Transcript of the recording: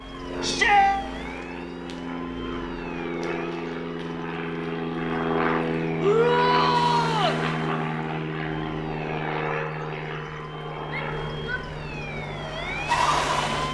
(no speech)